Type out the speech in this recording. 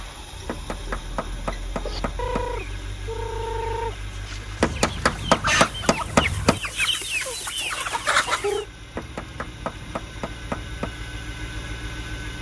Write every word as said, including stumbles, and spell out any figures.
(no speech)